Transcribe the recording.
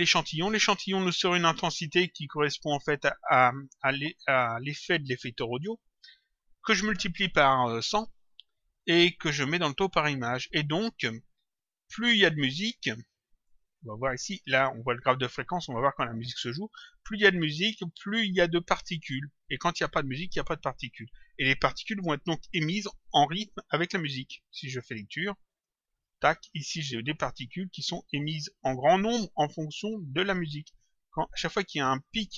l'échantillon. L'échantillon nous sort une intensité qui correspond en fait à l'effet de l'effecteur audio, que je multiplie par 100 et que je mets dans le taux par image. Et donc, plus il y a de musique, on va voir ici, là on voit le graphe de fréquence, on va voir quand la musique se joue, plus il y a de musique, plus il y a de particules. Et quand il n'y a pas de musique, il n'y a pas de particules. Et les particules vont être donc émises en rythme avec la musique. Si je fais lecture, tac, ici j'ai des particules qui sont émises en grand nombre en fonction de la musique. À chaque fois qu'il y a un pic